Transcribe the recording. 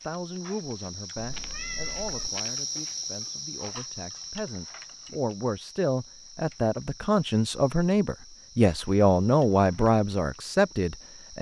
1,000 rubles on her back, and all acquired at the expense of the overtaxed peasant, or worse still, at that of the conscience of her neighbor. Yes, we all know why bribes are accepted,